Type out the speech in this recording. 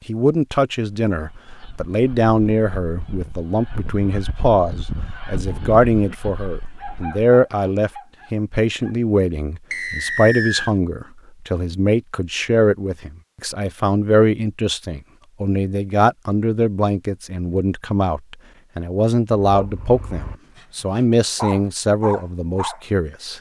He wouldn't touch his dinner, but laid down near her with the lump between his paws, as if guarding it for her. And there I left him patiently waiting, in spite of his hunger, till his mate could share it with him. I found very interesting, only they got under their blankets and wouldn't come out, and I wasn't allowed to poke them. So I missed seeing several of the most curious.